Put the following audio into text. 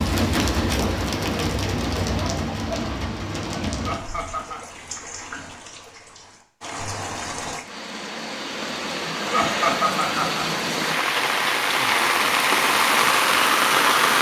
(no speech)